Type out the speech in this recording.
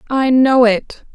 I know it.